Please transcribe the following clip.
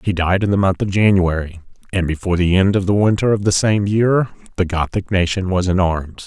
He died in the month of January, and before the end of the winter of the same year, the Gothic nation was in arms.